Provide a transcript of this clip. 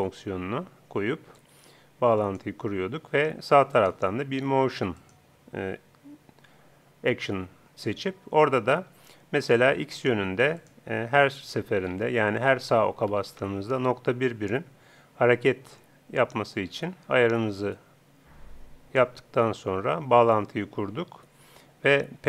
fonksiyonunu koyup bağlantıyı kuruyorduk ve sağ taraftan da bir motion action seçip orada da mesela x yönünde her seferinde, yani her sağ oka bastığımızda .1 birim hareket yapması için ayarımızı yaptıktan sonra bağlantıyı kurduk ve